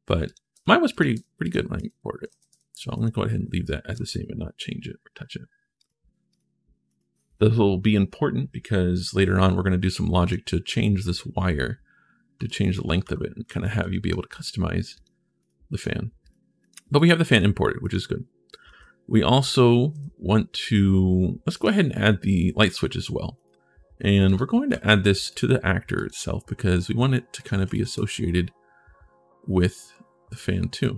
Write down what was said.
but mine was pretty good when I imported it. So I'm going to go ahead and leave that as the same and not change it or touch it. This will be important because later on we're going to do some logic to change this wire, to change the length of it and kind of have you be able to customize the fan. But we have the fan imported, which is good. We also want to, let's go ahead and add the light switch as well. And we're going to add this to the actor itself because we want it to kind of be associated with the fan too.